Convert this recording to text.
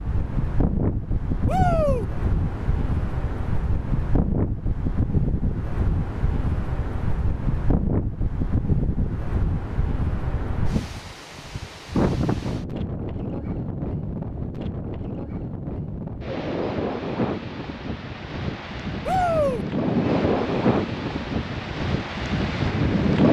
Woo!